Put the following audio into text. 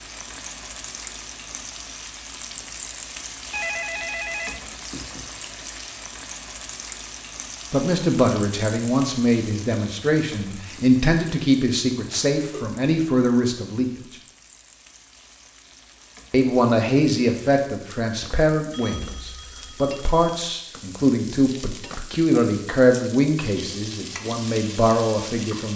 But Mr. Butteridge, having once made his demonstration, intended to keep his secret safe from any further risk of leakage. It gave one a hazy effect of transparent wings, but parts, including two peculiarly curved wing cases, if one may borrow a figure from